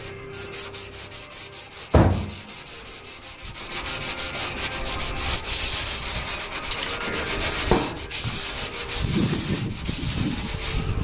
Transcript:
(no speech)